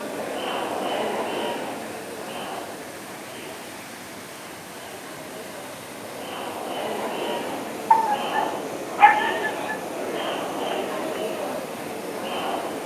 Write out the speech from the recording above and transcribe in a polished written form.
(no speech)